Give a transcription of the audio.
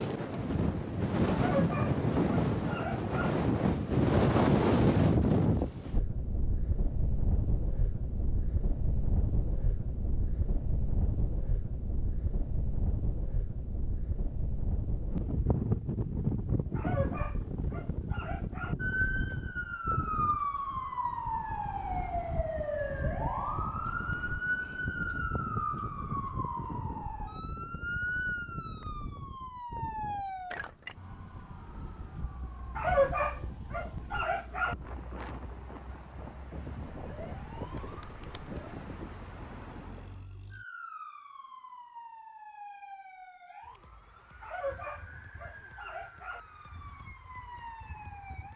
(no speech)